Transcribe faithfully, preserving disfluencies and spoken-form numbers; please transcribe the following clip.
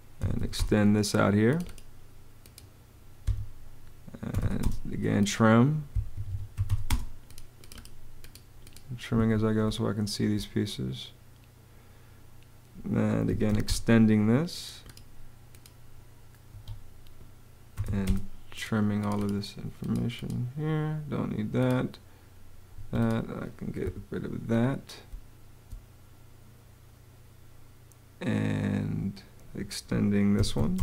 and extend this out here. And again, trim. I'm trimming as I go so I can see these pieces. And again, extending this and trimming all of this information here. Don't need that. That I can get rid of that. And extending this one.